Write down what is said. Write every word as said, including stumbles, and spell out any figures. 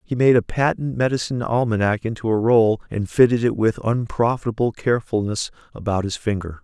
He made a patent medicine almanac into a roll and fitted it with unprofitable carefulness about his finger.